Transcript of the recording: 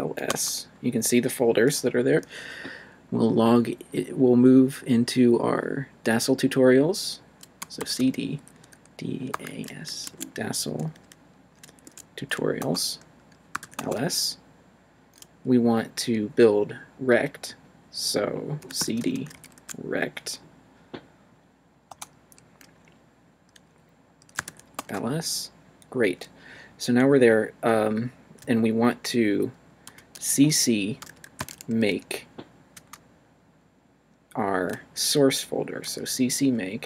OS. You can see the folders that are there. We'll move into our DASL tutorials. So CD, DAS, DASL tutorials, LS. We want to build rect, so CD, rect, LS. Great. So now we're there, and we want to CC make our source folder. So CC make